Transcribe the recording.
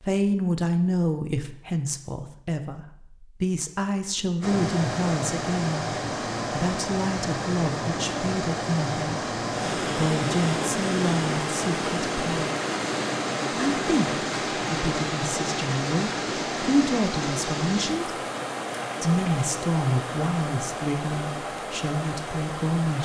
Fain would I know if henceforth ever these eyes shall read in hers again that light of love which faded never, though dimmed so long in secret play. I think, repeated Mrs. General, who daughters were mentioned? The many storm of wiles driven shall not break all my